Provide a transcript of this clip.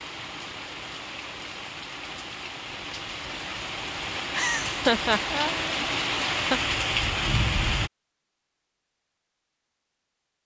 (no speech)